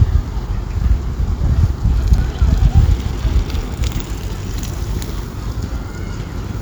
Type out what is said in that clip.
(no speech)